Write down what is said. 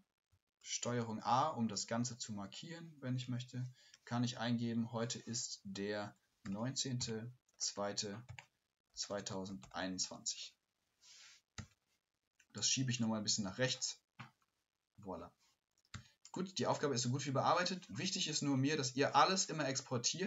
STRG A, um das Ganze zu markieren, wenn ich möchte, kann ich eingeben, heute ist der 19.02.2021. Das schiebe ich nochmal ein bisschen nach rechts. Voilà. Gut, die Aufgabe ist so gut wie bearbeitet. Wichtig ist nur mir, dass ihr alles immer exportiert.